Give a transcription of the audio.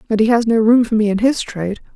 that he has no room for me in his trade,